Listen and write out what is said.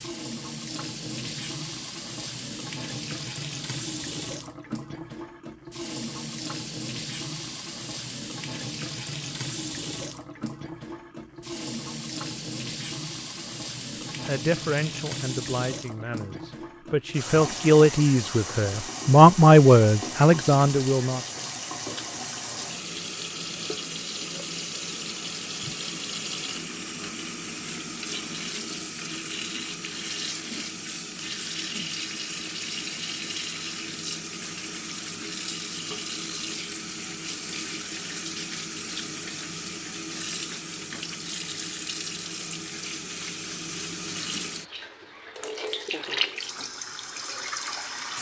her deferential and obliging manners, but she felt ill at ease with her. Mark my words, Alexander will not.